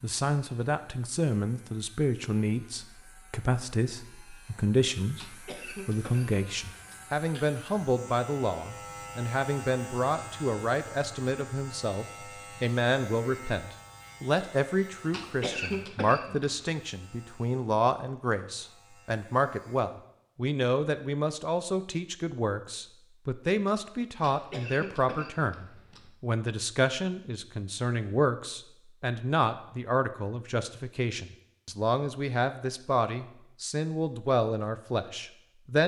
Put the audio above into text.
the science of adapting sermons to the spiritual needs, capacities, and conditions of the congregation. Having been humbled by the law, and having been brought to a right estimate of himself, a man will repent. Let every true Christian mark the distinction between law and grace, and mark it well. We know that we must also teach good works, but they must be taught in their proper turn, when the discussion is concerning works, and not the article of justification. As long as we have this body, sin will dwell in our flesh.